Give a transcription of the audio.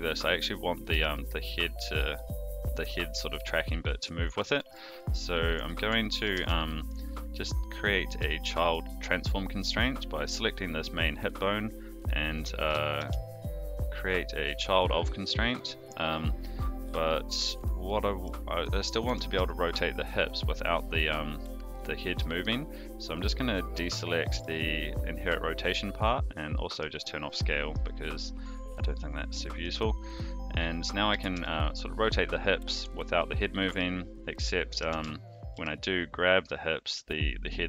this. I actually want the head sort of tracking bit to move with it. So I'm going to just create a child transform constraint by selecting this main hip bone and create a child of constraint. But what I still want to be able to rotate the hips without the head moving, so I'm just going to deselect the inherit rotation part and also just turn off scale because I don't think that's super useful. And now I can sort of rotate the hips without the head moving, except when I do grab the hips, the head